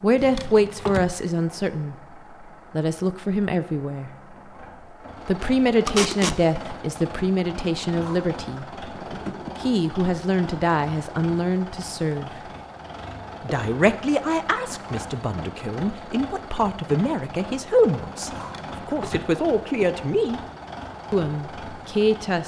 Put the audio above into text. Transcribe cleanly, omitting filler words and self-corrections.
Where death waits for us is uncertain. Let us look for him everywhere. The premeditation of death is the premeditation of liberty. He who has learned to die has unlearned to serve. Directly I asked Mr. Bundercombe in what part of America his home was. Of course it was all clear to me. Ketas